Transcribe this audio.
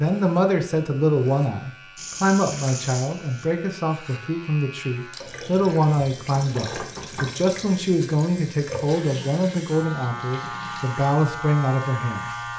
Then the mother said to little One-Eye, "Climb up, my child, and break us off the fruit from the tree." Little One-Eye climbed up, but just when she was going to take hold of one of the golden apples, the bough sprang out of her hands.